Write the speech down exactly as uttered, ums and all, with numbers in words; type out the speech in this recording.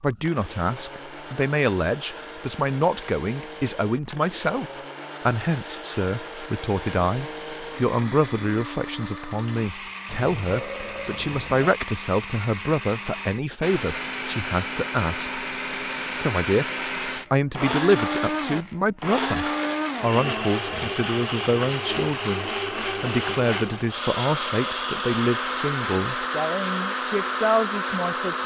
If I do not ask, they may allege that my not going is owing to myself. And hence, sir, retorted I, your unbrotherly reflections upon me. Tell her that she must direct herself to her brother for any favour she has to ask. So, my dear, I am to be delivered up to my brother. Our uncles consider us as their own children, and declare that it is for our sakes that they live single. Darling, she excels each mortal